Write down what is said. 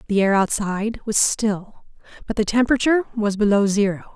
The air outside was still, but the temperature was below 0.